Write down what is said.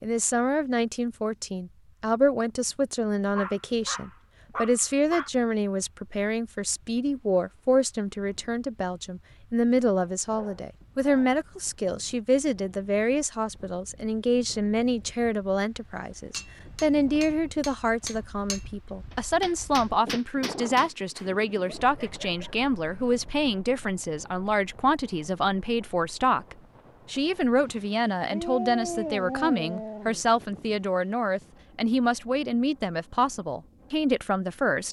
In the summer of 1914, Albert went to Switzerland on a vacation, but his fear that Germany was preparing for speedy war forced him to return to Belgium in the middle of his holiday. With her medical skills, she visited the various hospitals and engaged in many charitable enterprises that endeared her to the hearts of the common people. A sudden slump often proves disastrous to the regular stock exchange gambler who is paying differences on large quantities of unpaid-for stock. She even wrote to Vienna and told Dennis that they were coming, herself and Theodora North, and he must wait and meet them if possible. He gained it from the first,